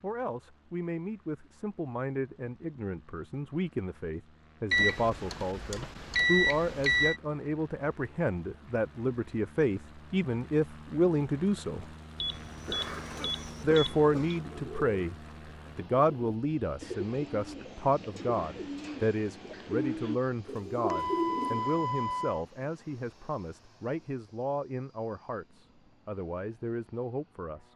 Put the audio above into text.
Or else, we may meet with simple-minded and ignorant persons, weak in the faith, as the Apostle calls them, who are as yet unable to apprehend that liberty of faith, even if willing to do so. Therefore need to pray that God will lead us and make us taught of God, that is, ready to learn from God, and will himself, as he has promised, write his law in our hearts. Otherwise there is no hope for us.